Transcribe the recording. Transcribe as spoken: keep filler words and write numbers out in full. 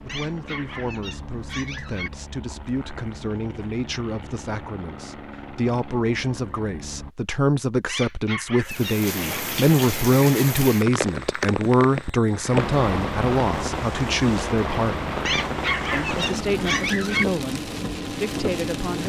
When the reformers proceeded thence to dispute concerning the nature of the sacraments, the operations of grace, the terms of acceptance with the deity, men were thrown into amazement, and were, during some time, at a loss how to choose their part. But the statement of Missus Nolan, dictated upon her